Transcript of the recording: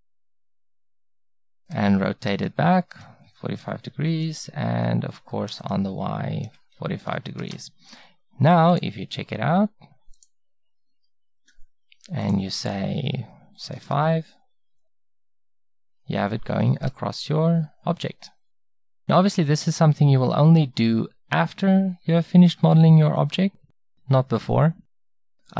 and rotate it back 45 degrees, and of course on the Y 45 degrees. Now if you check it out and you say 5, you have it going across your object. Now obviously this is something you will only do after you have finished modeling your object, not before.